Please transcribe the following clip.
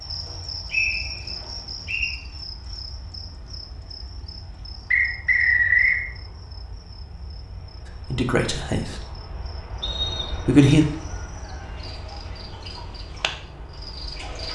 into greater haste. We could hear